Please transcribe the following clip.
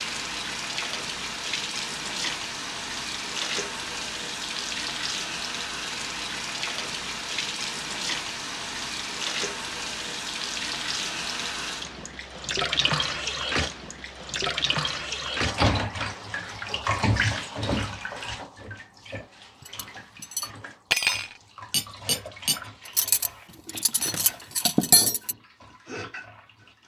(no speech)